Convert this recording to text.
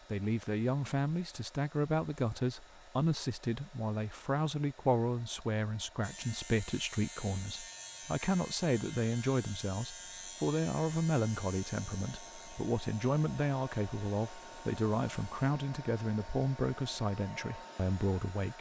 They leave their young families to stagger about the gutters unassisted while they frowsily quarrel and swear and scratch and spit at street corners. I cannot say that they enjoy themselves, for they are of a melancholy temperament, but what enjoyment they are capable of they derive from crowding together in the pawnbroker's side entry. I am broad awake.